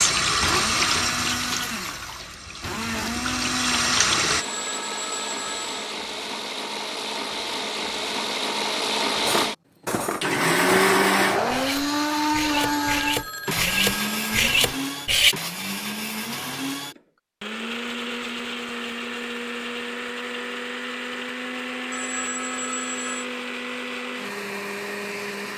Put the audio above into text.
(no speech)